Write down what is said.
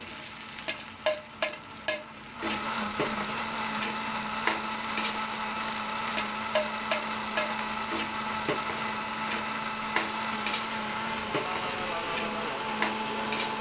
(no speech)